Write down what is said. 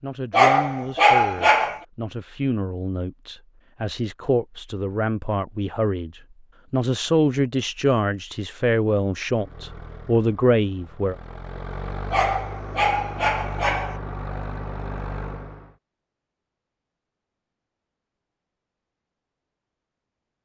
Not a drum was heard, not a funeral note. As his corpse to the rampart we hurried. Not a soldier discharged his farewell shot, or the grave where...